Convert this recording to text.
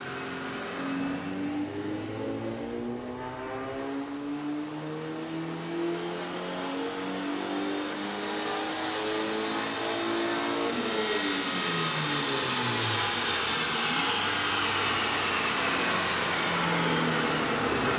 (no speech)